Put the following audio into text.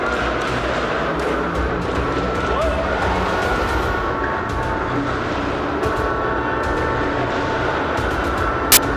(no speech)